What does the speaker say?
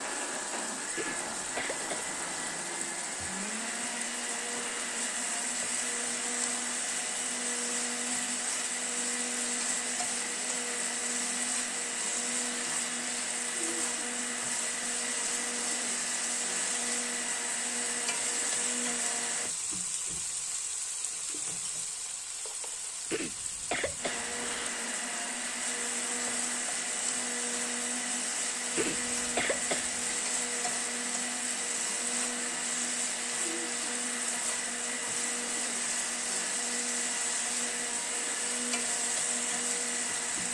(no speech)